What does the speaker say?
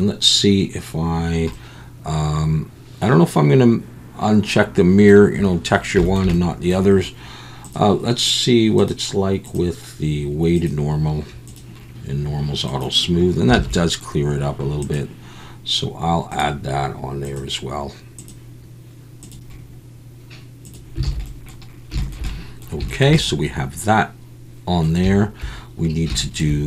Let's see if I don't know if I'm going to uncheck the mirror, you know, texture one and not the others. Let's see what it's like with the weighted normal in Normal's Auto Smooth, and that does clear it up a little bit, so I'll add that on there as well. Okay, so we have that on there. We need to do